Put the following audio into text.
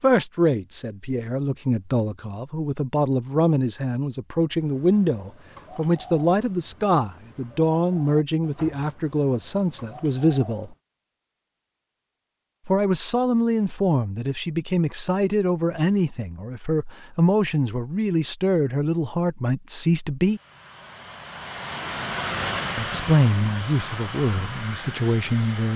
"First rate," said Pierre, looking at Dólokhov, who with a bottle of rum in his hand was approaching the window from which the light of the sky, the dawn merging with the afterglow of sunset, was visible. For I was solemnly informed that if she became excited over anything, or if her emotions were really stirred, her little heart might cease to beat. I explained my use of a word in a situation where